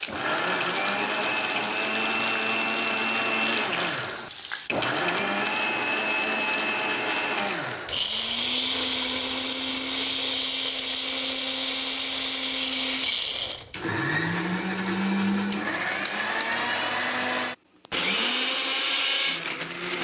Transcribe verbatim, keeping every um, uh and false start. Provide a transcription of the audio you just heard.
(no speech)